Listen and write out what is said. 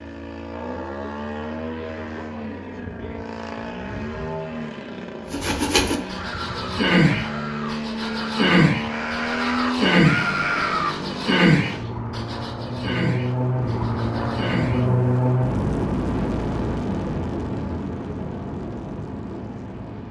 (no speech)